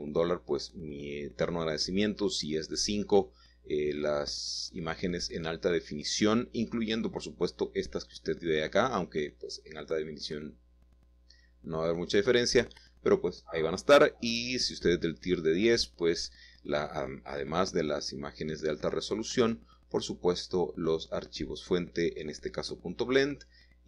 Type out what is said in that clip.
$1, pues mi eterno agradecimiento. Si es de 5, las imágenes en alta definición, incluyendo por supuesto estas que usted ve acá, aunque pues en alta definición no va a haber mucha diferencia, pero pues ahí van a estar. Y si usted es del tier de 10, pues además de las imágenes de alta resolución, por supuesto los archivos fuente, en este caso .blend,